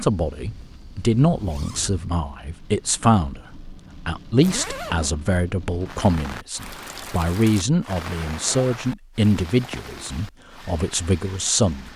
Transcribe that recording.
body did not long survive its founder, at least as a veritable communism, by reason of the insurgent individualism of its vigorous sons.